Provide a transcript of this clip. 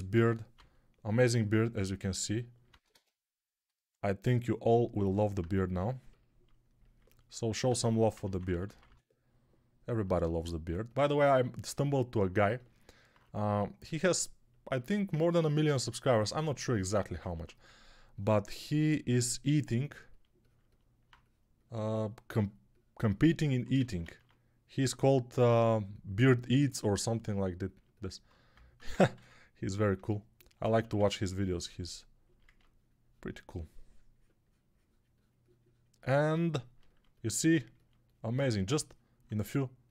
beard. Amazing beard, as you can see. I think you all will love the beard now. So show some love for the beard. Everybody loves the beard. By the way, I stumbled to a guy. He has, I think, more than 1 million subscribers. I'm not sure exactly how much. But he is eating, competing in eating. He's called Beard Eats or something like this. He's very cool. I like to watch his videos. He's pretty cool. And you see, amazing. Just in a few